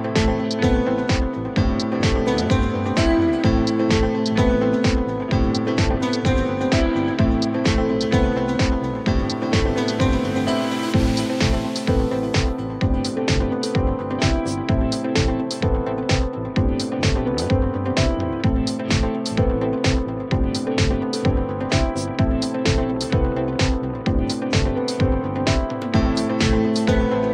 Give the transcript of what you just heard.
(no speech)